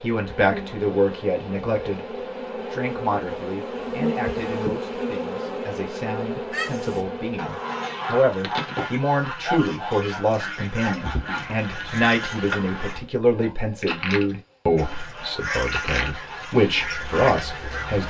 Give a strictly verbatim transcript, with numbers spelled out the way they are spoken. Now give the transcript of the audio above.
He went back to the work he had neglected, drank moderately, and acted in most things as a sound, sensible being. However, he mourned truly for his lost companion, and tonight he was in a particularly pensive mood. "Oh," said Barbicane, "which, for us, has